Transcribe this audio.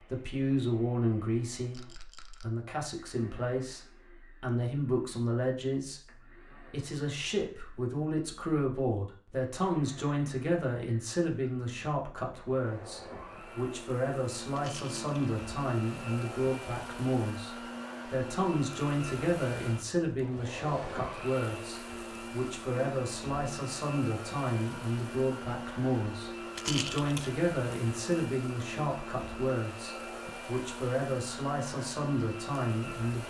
The pews are worn and greasy, and the cassocks in place, and the hymn books on the ledges. It is a ship with all its crew aboard, their tongues joined together in syllabing the sharp-cut words, which forever slice asunder time and the broad-backed moors. Their tongues joined together in syllabing the sharp-cut words, which forever slice asunder time and the broad-backed moors. Who's joined together in syllabing the sharp-cut words, which forever slice asunder time and the